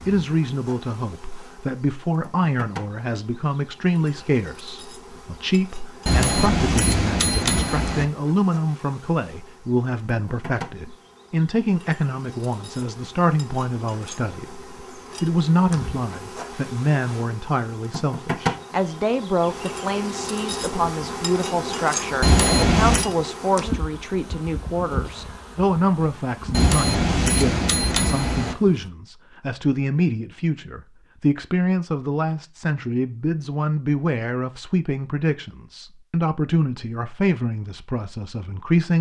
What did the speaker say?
It is reasonable to hope that before iron ore has become extremely scarce, a cheap and practical method of extracting aluminum from clay will have been perfected. In taking economic wants as the starting point of our study, it was not implied that men were entirely selfish. As day broke, the flames seized upon this beautiful structure, and the council was forced to retreat to new quarters. Though a number of facts behind it suggest some conclusions as to the immediate future, the experience of the last century bids one beware of sweeping predictions, and opportunity are favoring this process of increasing